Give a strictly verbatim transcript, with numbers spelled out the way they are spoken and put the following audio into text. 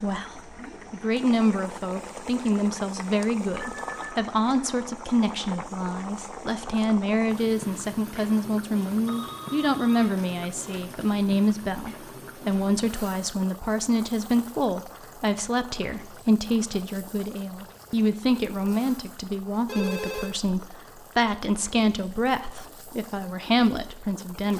Well, a great number of folk, thinking themselves very good, have odd sorts of connection with lies. Left-hand marriages and second cousins once removed. You don't remember me, I see, but my name is Belle. And once or twice when the parsonage has been full, I have slept here and tasted your good ale. You would think it romantic to be walking with a person fat and scant o' breath, if I were Hamlet, Prince of Denmark.